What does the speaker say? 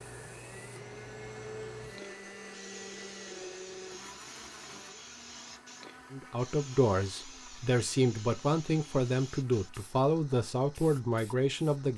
Out of doors, there seemed but one thing for them to do: to follow the southward migration of the